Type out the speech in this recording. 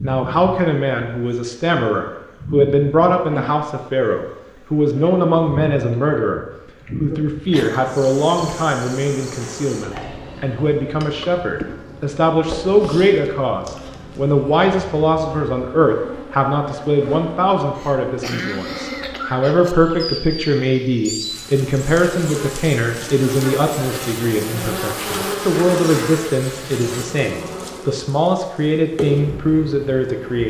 Now, how can a man who was a stammerer, who had been brought up in the house of Pharaoh, who was known among men as a murderer, who through fear had for a long time remained in concealment, and who had become a shepherd, establish so great a cause, when the wisest philosophers on earth have not displayed 1,000th part of this influence? However perfect the picture may be, in comparison with the painter, it is in the utmost degree of imperfection. The world of existence, it is the same. The smallest created thing proves that there is a creator.